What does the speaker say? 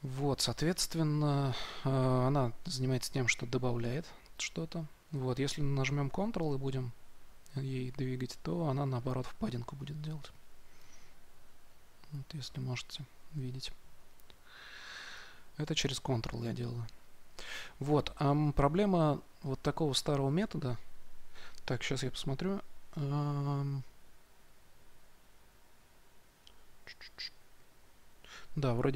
Вот, соответственно, она занимается тем, что добавляет что-то. Вот, если нажмем Ctrl и будем ей двигать, то она наоборот впадинку будет делать. Вот, если можете видеть. Это через Ctrl я делаю. Вот, проблема вот такого старого метода. Так, сейчас я посмотрю. Да, вроде